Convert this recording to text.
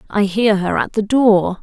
I hear her at the door.